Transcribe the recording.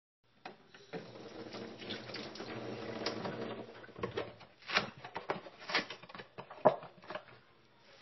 (no speech)